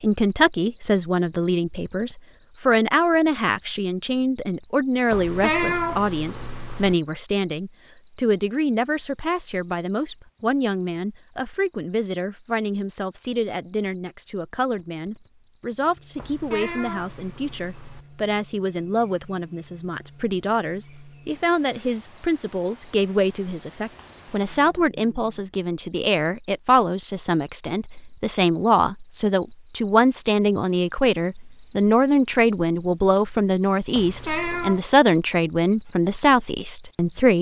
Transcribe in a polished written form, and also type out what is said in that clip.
In Kentucky, says one of the leading papers, for an hour and a half she enchained an ordinarily restless audience, many were standing, to a degree never surpassed here by the most. One young man, a frequent visitor, finding himself seated at dinner next to a colored man, resolved to keep away from the house in future, but as he was in love with one of Mrs. Mott's pretty daughters, he found that his principles gave way to his affection. When a southward impulse is given to the air, it follows, to some extent, the same law, so that to one standing on the equator, the northern trade wind will blow from the northeast and the southern trade wind from the southeast. And 3.